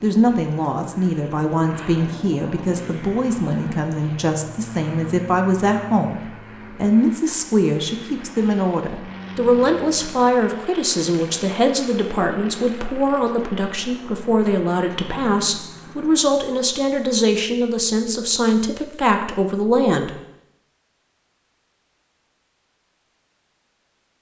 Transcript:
There's nothing lost neither by one's being here, because the boys' money comes in just the same as if I was at home, and Mrs. Squeers, she keeps them in order." The relentless fire of criticism which the heads of the departments would pour on the production before they allowed it to pass would result in a standardization of the sense of scientific fact over the land.